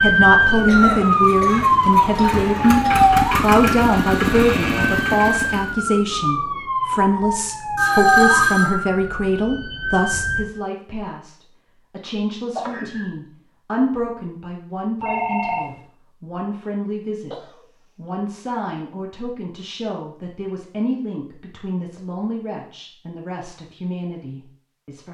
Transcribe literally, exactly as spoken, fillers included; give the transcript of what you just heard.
Had not Paulina been weary and heavy-laden, bowed down by the burden of a false accusation, friendless, hopeless from her very cradle? Thus his life passed, a changeless routine, unbroken by one bright interval, one friendly visit, one sign or token to show that there was any link between this lonely wretch and the rest of humanity.